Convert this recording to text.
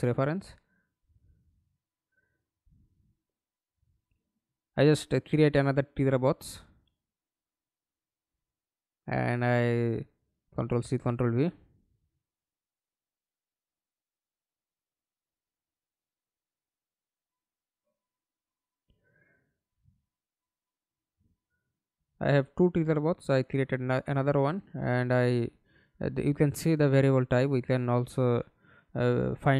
reference. I just create another TetraBox and I Ctrl+C, Ctrl+V. I have 2 TetraBox. I created another one, and you can see the variable type. We can also find